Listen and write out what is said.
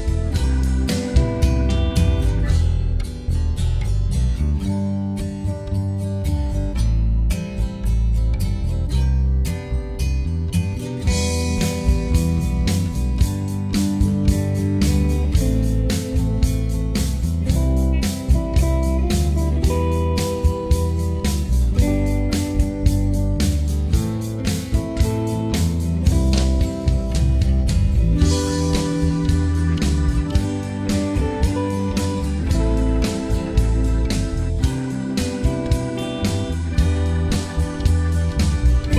(no speech)